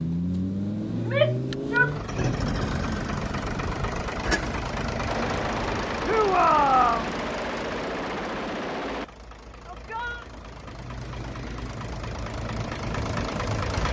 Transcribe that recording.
(no speech)